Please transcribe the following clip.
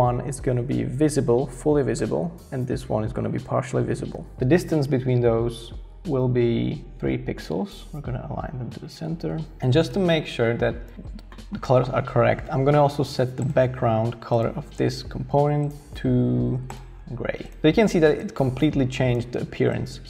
one is going to be visible, fully visible, and this one is going to be partially visible. The distance between those will be 3 pixels. We're going to align them to the center. And just to make sure that the colors are correct, I'm going to also set the background color of this component to gray. So you can see that it completely changed the appearance.